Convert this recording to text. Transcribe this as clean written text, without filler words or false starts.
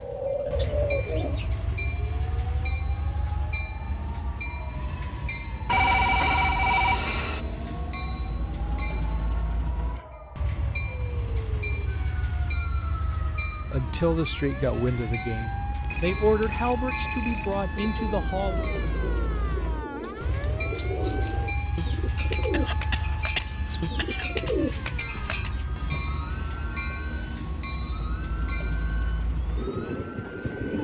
Until the street got wind of the game, they ordered halberts to be brought into the hall.